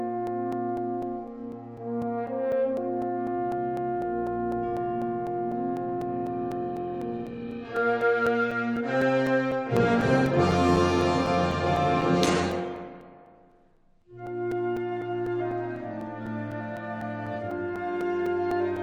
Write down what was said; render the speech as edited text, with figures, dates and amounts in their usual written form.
(no speech)